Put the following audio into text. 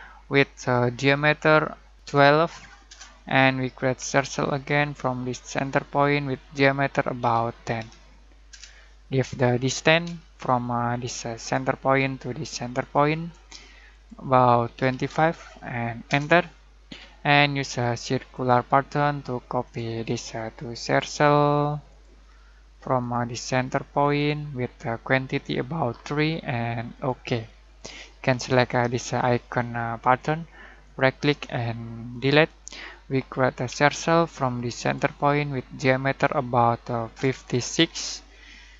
with diameter 12, and we create circle again from this center point with diameter about 10. Give the distance from this center point to this center point about 25, and enter, and use a circular pattern to copy this to circle from the center point with quantity about 3, and OK. You can select this icon pattern, right click and delete. We create a circle from the center point with diameter about 56,